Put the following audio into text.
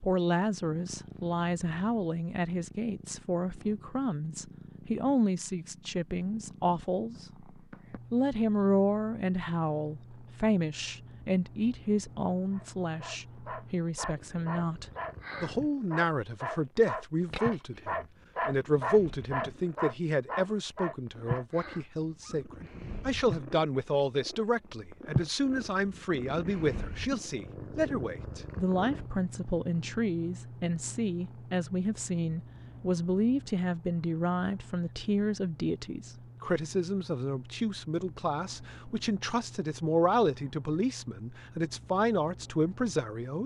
Poor Lazarus lies howling at his gates for a few crumbs. He only seeks chippings, offals. Let him roar and howl, famish, and eat his own flesh. He respects him not. The whole narrative of her death revolted him, and it revolted him to think that he had ever spoken to her of what he held sacred. I shall have done with all this directly, and as soon as I'm free I'll be with her. She'll see. Let her wait. The life principle in trees and sea, as we have seen, was believed to have been derived from the tears of deities. Criticisms of an obtuse middle class, which entrusted its morality to policemen and its fine arts to impresarios,